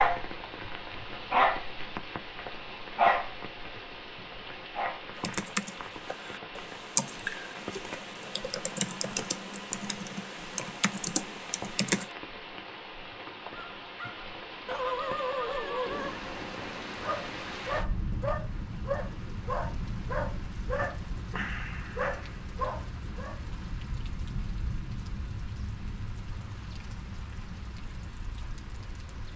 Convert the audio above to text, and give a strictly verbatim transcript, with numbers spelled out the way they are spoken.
(no speech)